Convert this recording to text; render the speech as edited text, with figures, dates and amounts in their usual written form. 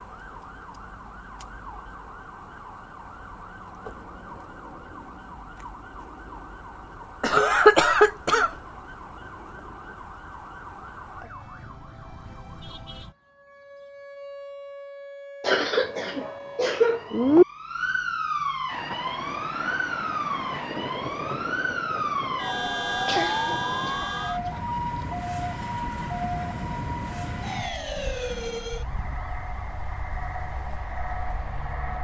(no speech)